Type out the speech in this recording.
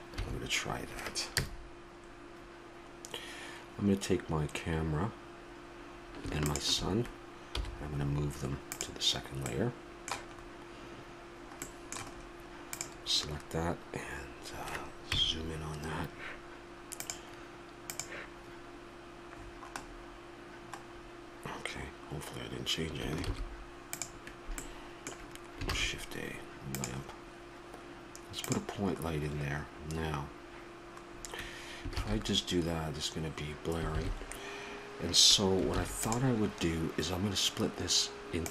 I'm going to try that. I'm going to take my camera and my sun, and I'm going to move them to the second layer. Select that and zoom in on that. Okay, hopefully I didn't change anything. Shift A, lamp. Let's put a point light in there. Now, if I just do that, it's going to be blaring. And so what I thought I would do is I'm going to split this in